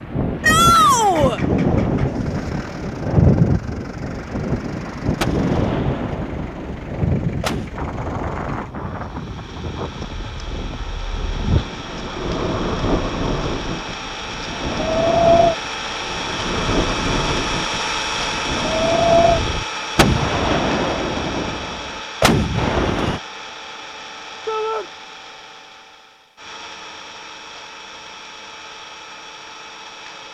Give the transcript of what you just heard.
No!